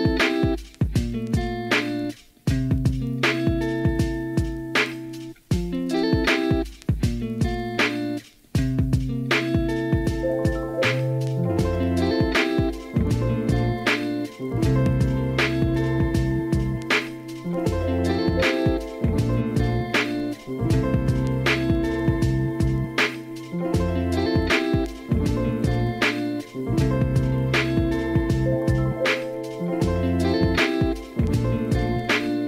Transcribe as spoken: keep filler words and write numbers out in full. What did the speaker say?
(no speech)